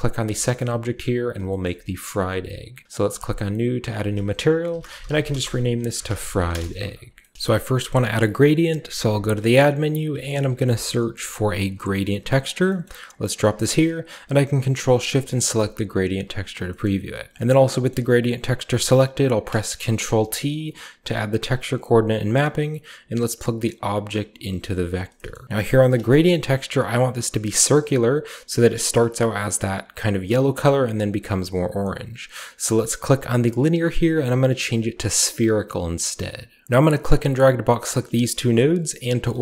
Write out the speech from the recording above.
Click on the second object here and we'll make the fried egg. So let's click on new to add a new material, and I can just rename this to fried egg. So I first want to add a gradient, so I'll go to the add menu and I'm going to search for a gradient texture. Let's drop this here, and I can Control Shift and select the gradient texture to preview it. And then also with the gradient texture selected, I'll press Control T to add the texture coordinate and mapping, and let's plug the object into the vector. Now here on the gradient texture, I want this to be circular so that it starts out as that kind of yellow color and then becomes more orange. So let's click on the linear here, and I'm going to change it to spherical instead. Now I'm going to click and drag to box select these two nodes, and to